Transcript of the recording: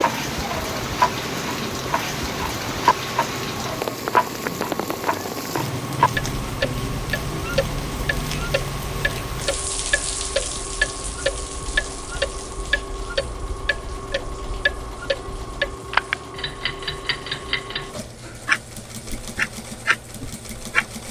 (no speech)